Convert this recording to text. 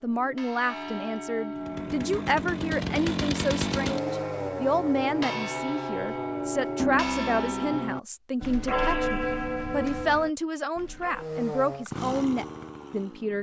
The marten laughed and answered, "Did you ever hear anything so strange? The old man that you see here set traps about his hen house, thinking to catch me, but he fell into his own trap and broke his own neck." Then Peter